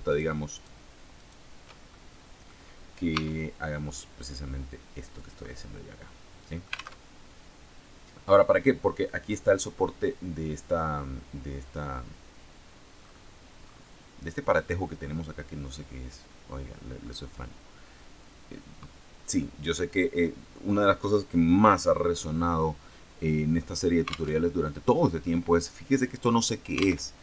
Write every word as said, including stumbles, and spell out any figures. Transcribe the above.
digamos, que hagamos precisamente esto que estoy haciendo yo acá, ¿sí? Ahora, ¿para qué? Porque aquí está el soporte de esta, de esta, de este paratejo que tenemos acá, que no sé qué es. Oiga, le, le soy franco. Eh, sí, yo sé que eh, una de las cosas que más ha resonado eh, en esta serie de tutoriales durante todo este tiempo es, fíjese que esto no sé qué es.